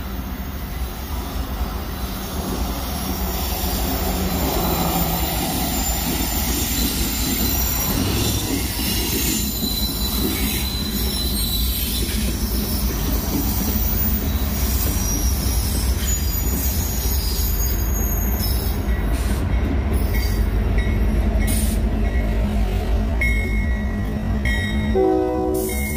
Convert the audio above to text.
(no speech)